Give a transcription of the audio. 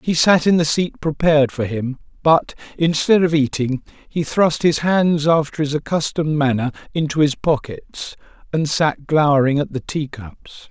He sat in the seat prepared for him, but, instead of eating, he thrust his hands after his accustomed manner into his pockets, and sat glowering at the teacups.